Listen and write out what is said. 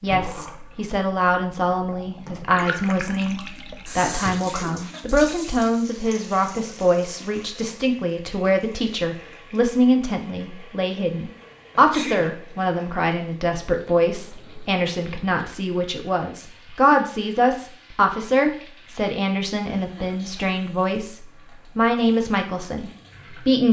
"Yes," he said aloud and solemnly, his eyes moistening, "that time will come." The broken tones of his raucous voice reached distinctly to where the teacher, listening intently, lay hidden. "Officer!" one of them cried in a desperate voice. Andersen could not see which it was. "God sees us!" "Officer," said Andersen in a thin, strained voice, "my name is Michelson." "Beaten!"